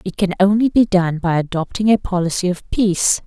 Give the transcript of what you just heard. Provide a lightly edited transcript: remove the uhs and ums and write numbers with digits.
It can only be done by adopting a policy of peace.